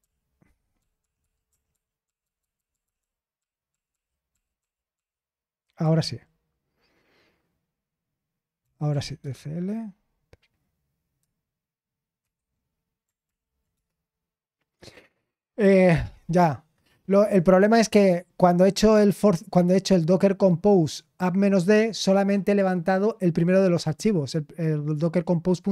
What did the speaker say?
Ahora sí. Ahora sí, DCL. Ya. El problema es que cuando he hecho el Docker Compose app-d, solamente he levantado el primero de los archivos, el Docker Compose.